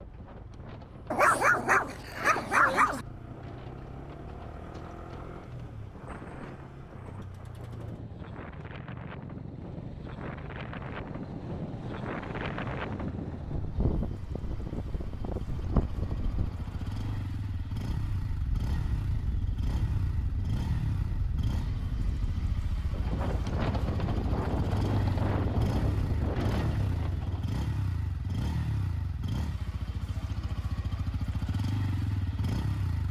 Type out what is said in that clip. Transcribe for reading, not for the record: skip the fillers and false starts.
(no speech)